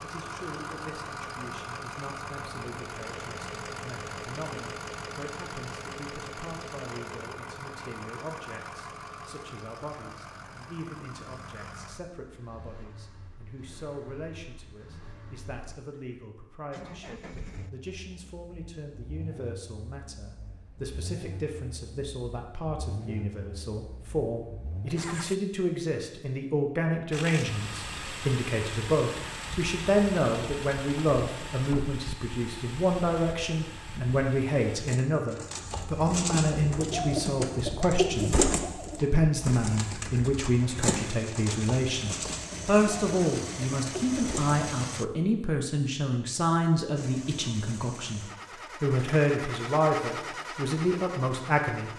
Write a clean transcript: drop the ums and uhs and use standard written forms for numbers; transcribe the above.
It is true that this attribution is not an absolutely characteristic of mental phenomena, for it happens that we put a part of our ego into material objects, such as our bodies, and even into objects separate from our bodies, and whose sole relation to us is that of a legal proprietorship. Logicians formerly termed the universal matter, the specific difference of this or that part of the universal form. It is considered to exist in the organic derangements indicated above. We should then know that when we love, a movement is produced in one direction, and when we hate, in another. But on the manner in which we solve this question depends the manner in which we must cogitate these relations. First of all, you must keep an eye out for any person showing signs of the itching concoction. Who had heard of his arrival was in the utmost agony